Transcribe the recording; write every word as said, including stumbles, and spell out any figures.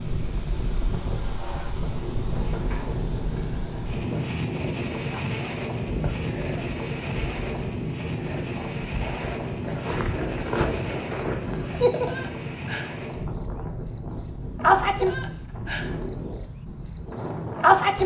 Auf Atem! Auf Atem!